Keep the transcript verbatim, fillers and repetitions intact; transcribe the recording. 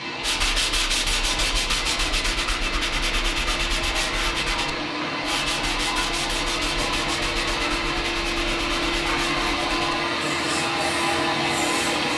(no speech)